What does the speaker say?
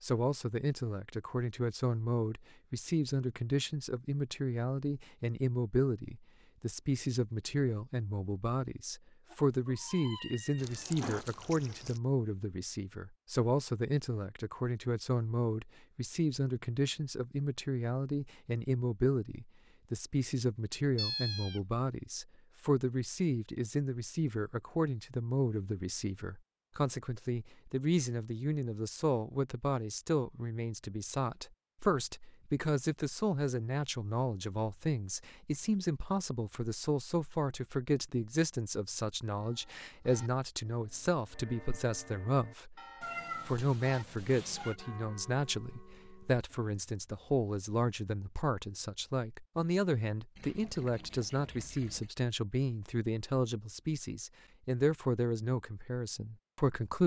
So also the intellect, according to its own mode, receives under conditions of immateriality and immobility the species of material and mobile bodies. For the received is in the receiver according to the mode of the receiver. So also the intellect, according to its own mode, receives under conditions of immateriality and immobility the species of material and mobile bodies. For the received is in the receiver according to the mode of the receiver. Consequently, the reason of the union of the soul with the body still remains to be sought. First, because if the soul has a natural knowledge of all things, it seems impossible for the soul so far to forget the existence of such knowledge as not to know itself to be possessed thereof. For no man forgets what he knows naturally, that, for instance, the whole is larger than the part and such like. On the other hand, the intellect does not receive substantial being through the intelligible species, and therefore there is no comparison. For conclusion,